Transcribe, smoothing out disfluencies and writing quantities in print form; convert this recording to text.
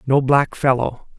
No black fellow.